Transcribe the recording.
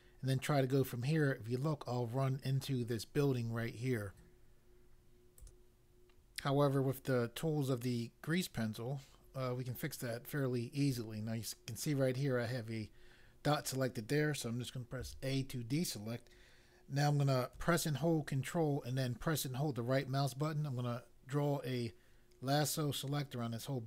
and then try to go from here, if you look, I'll run into this building right here. However, with the tools of the grease pencil, we can fix that fairly easily. Now you can see right here I have a dot selected there, so I'm just going to press A to deselect. Now I'm going to press and hold Control and then press and hold the right mouse button. I'm going to draw a lasso selector on this whole